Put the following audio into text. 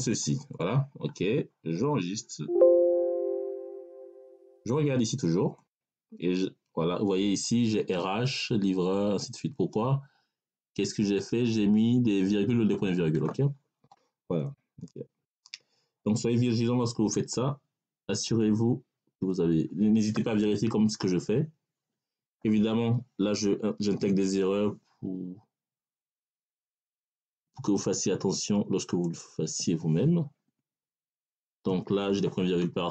ceci. Voilà, ok, j'enregistre. Je regarde ici toujours. Et voilà, vous voyez ici, j'ai RH, livreur, ainsi de suite. Pourquoi? Qu'est-ce que j'ai fait? J'ai mis des virgules ou des points-virgules, ok? Voilà. Okay. Donc, soyez vigilants lorsque vous faites ça. Assurez-vous que vous avez... N'hésitez pas à vérifier comme ce que je fais. Évidemment, là, j'intègre des erreurs pour que vous fassiez attention lorsque vous le fassiez vous-même. Donc là, j'ai des points-virgules partout.